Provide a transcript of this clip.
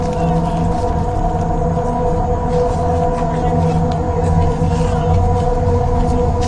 (no speech)